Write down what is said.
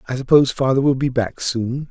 I suppose Father will be back soon.